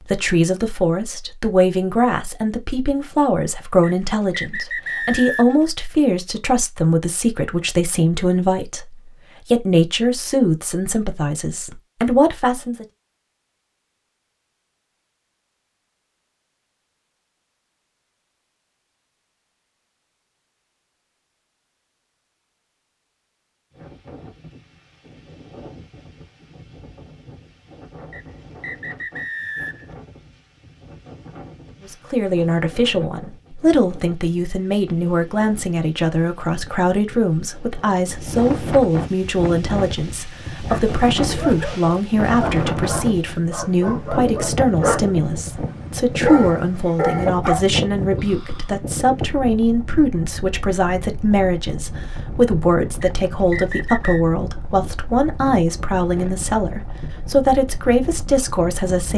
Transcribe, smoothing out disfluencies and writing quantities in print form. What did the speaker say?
The trees of the forest, the waving grass, and the peeping flowers have grown intelligent, and he almost fears to trust them with the secret which they seem to invite. Yet nature soothes and sympathizes, and what fastens it? Was clearly an artificial one. Little think the youth and maiden who are glancing at each other across crowded rooms with eyes so full of mutual intelligence, of the precious fruit long hereafter to proceed from this new, quite external stimulus. It's a truer unfolding in opposition and rebuke to that subterranean prudence which presides at marriages, with words that take hold of the upper world, whilst one eye is prowling in the cellar, so that its gravest discourse has a